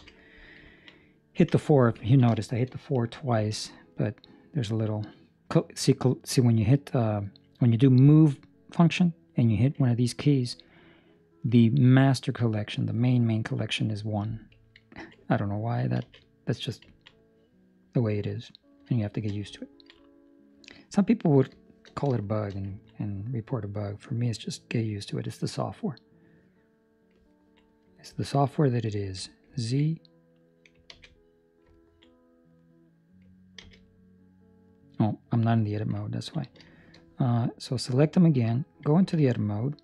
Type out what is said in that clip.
hit the 4. You noticed I hit the 4 twice, but there's a little, see when you hit, when you do move function and you hit one of these keys, the master collection, the main collection is 1. I don't know why, that's just the way it is, and you have to get used to it. Some people would call it a bug and report a bug. For me, it's just get used to it. It's the software. It's the software that it is. Z. Oh, I'm not in the edit mode, that's why. So select them again, go into the edit mode,